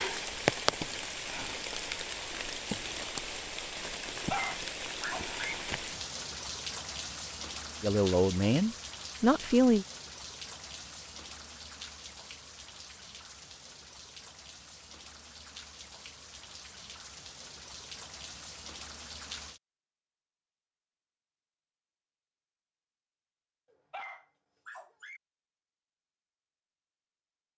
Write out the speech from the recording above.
You a little old man? Not feeling.